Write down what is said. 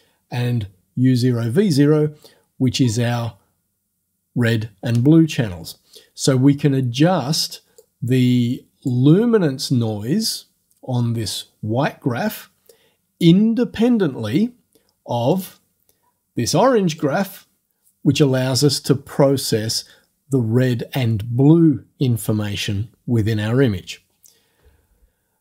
and U0V0, which is our red and blue channels. So we can adjust the luminance noise on this white graph independently of this orange graph, which allows us to process the red and blue information within our image.